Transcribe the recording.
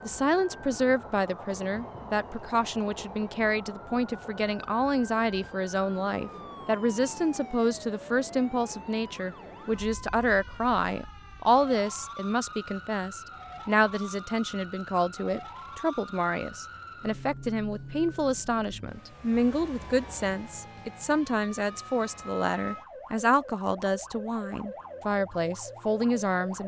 The silence preserved by the prisoner, that precaution which had been carried to the point of forgetting all anxiety for his own life, that resistance opposed to the first impulse of nature, which is to utter a cry, all this, it must be confessed, now that his attention had been called to it, troubled Marius, and affected him with painful astonishment. Mingled with good sense, it sometimes adds force to the latter, as alcohol does to wine. Fireplace, folding his arms and